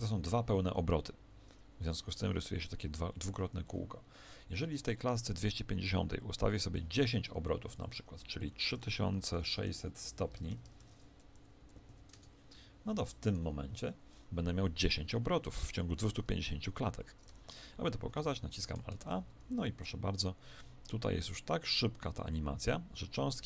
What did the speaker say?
To są 2 pełne obroty. W związku z tym rysuje się takie dwukrotne kółko. Jeżeli w tej klatce 250 ustawię sobie 10 obrotów na przykład, czyli 3600 stopni, no to w tym momencie będę miał 10 obrotów w ciągu 250 klatek. Aby to pokazać, naciskam Alt A, no i proszę bardzo, tutaj jest już tak szybka ta animacja, że cząstki